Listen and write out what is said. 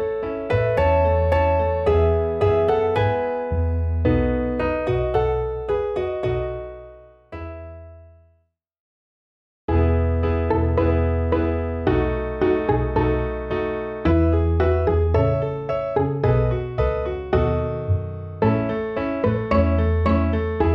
(no speech)